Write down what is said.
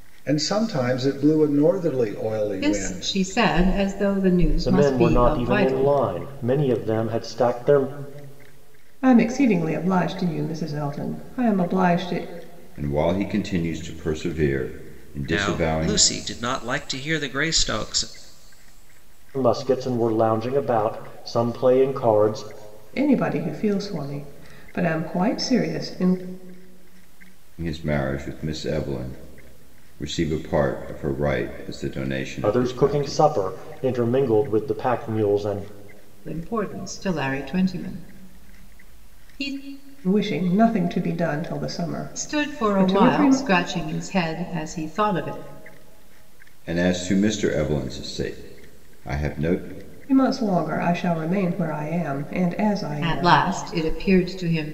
And sometimes it blew a northerly oily wind. This she said, as though the news must be of vital. The men were not even in line. Many of them had stacked their... I am exceedingly obliged to you, Mrs. Elton. I am obliged to... And while he continues to persevere in disavowing... Now, Lucy did not like to hear the Greystokes... muskets and were lounging about, some playing cards. Anybody who feels for me, but I am quite serious in... his marriage with Miss Evelyn, receive a part of her right as the donation. Others cooking supper, intermingled with the pack mules and... importance to Larry Twentyman. He, wishing nothing to be done till the summer, stood for a while scratching his head as he thought of it. And as to Mr. Evelyn's estate, I have no... 3 months longer I shall remain where I am, and as I am. At last it appeared to him